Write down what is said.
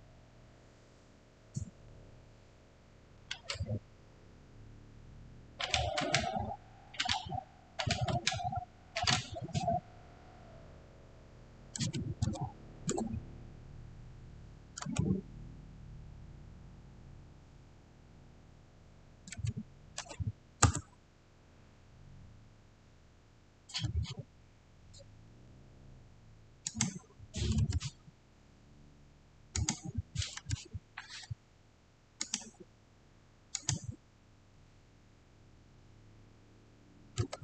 (no speech)